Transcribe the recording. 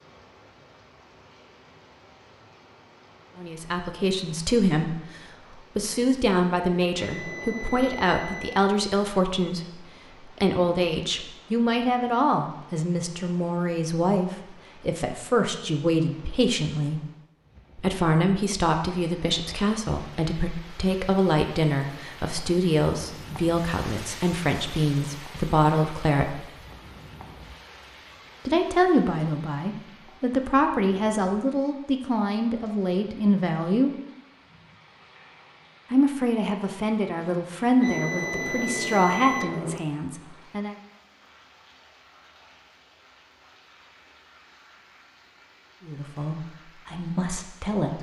Applications to him, was soothed down by the Major, who pointed out that the elder's ill fortunes and old age. You might have it all as Mr. Moray's wife, if at first you waited patiently. At Farnham he stopped to view the bishop's castle and to partake of a light dinner of stewed eels, veal cutlets, and French beans, with a bottle of claret. Did I tell you, by the by, that the property has a little declined of late in value? I'm afraid I have offended our little friend there with the pretty straw hat in his hands, and Beautiful. I must tell it.